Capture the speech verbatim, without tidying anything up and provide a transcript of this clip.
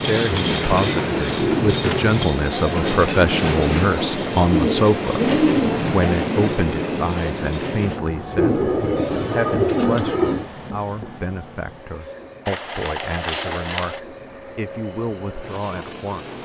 stare him positively, with the gentleness of a professional nurse on the sofa. When it opened its eyes and faintly said, "Heaven bless you, our benefactor," Malfoy added the remark, "If you will withdraw at once,